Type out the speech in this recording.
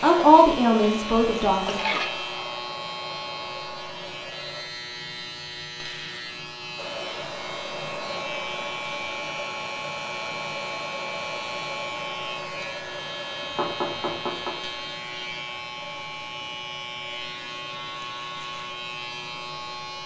Of all the ailments both of dogs